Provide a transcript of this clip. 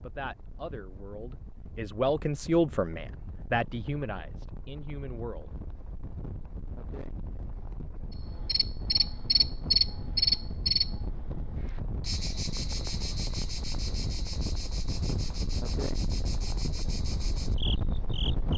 But that other world is well concealed from man, that dehumanized, inhuman world. Okay. Okay.